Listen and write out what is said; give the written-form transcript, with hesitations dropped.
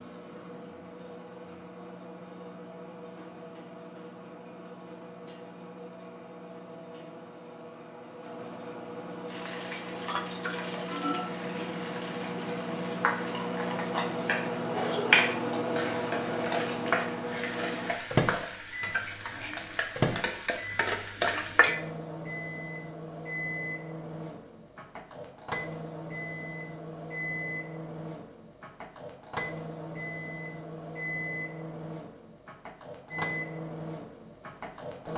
(no speech)